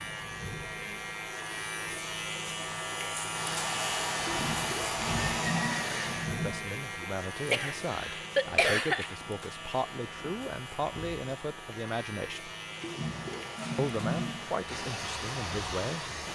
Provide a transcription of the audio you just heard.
Specimen of humanity at his side. I take it that this book is partly true and partly an effort of the imagination. Older man, quite as interesting in his way,